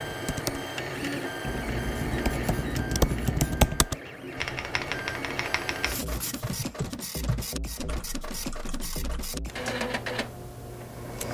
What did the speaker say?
(no speech)